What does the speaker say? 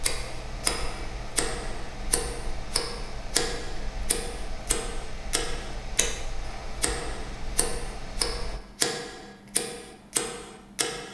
(no speech)